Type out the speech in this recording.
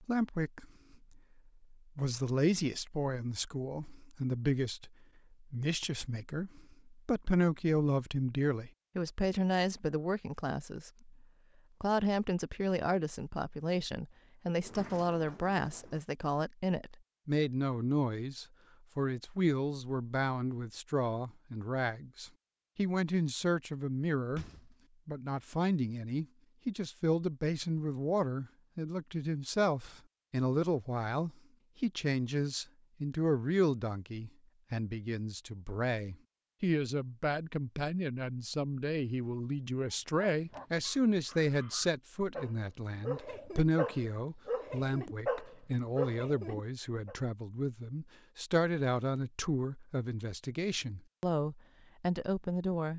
Lampwick was the laziest boy in the school and the biggest mischief maker, but Pinocchio loved him dearly. He was patronized by the working classes. Cloudhampton's a purely artisan population, and they stuff a lot of their brass, as they call it, in it. Made no noise, for its wheels were bound with straw and rags. He went in search of a mirror, but not finding any, he just filled a basin with water and looked at himself. In a little while he changes into a real donkey and begins to bray. "He is a bad companion, and some day he will lead you astray." As soon as they had set foot in that land, Pinocchio, Lampwick, and all the other boys who had traveled with them started out on a tour of investigation. Hello, and to open the door,